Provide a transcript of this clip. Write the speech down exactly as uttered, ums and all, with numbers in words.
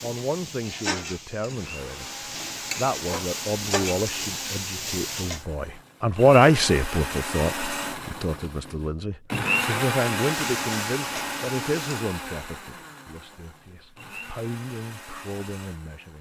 On one thing she was determined, however. That was that Aubrey Wallace should educate his boy. And what I say, Porter thought, retorted Mister Lindsay, is that I'm going to be convinced that it is his own property. He lost their face, pounding, probing and measuring.